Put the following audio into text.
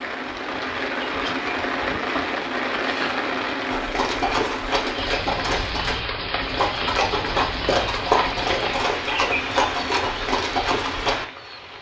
(no speech)